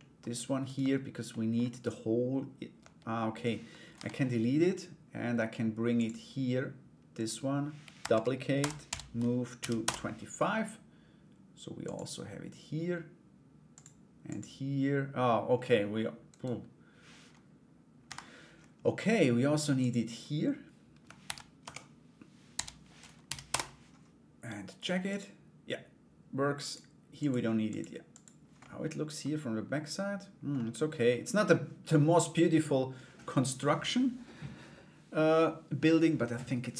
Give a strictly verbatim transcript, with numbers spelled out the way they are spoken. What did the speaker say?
this one here because we need the whole. Ah, okay. I can delete it and I can bring it here. This one, duplicate, move to twenty-five. So we also have it here and here. Oh, okay. We oh. Okay. We also need it here. And check it. Yeah, works. Here we don't need it yet. How it looks here from the back side, mm, it's okay. It's not the, the most beautiful construction uh, building, but I think it's